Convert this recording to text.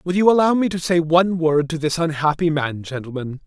Will you allow me to say one word to this unhappy man, gentlemen?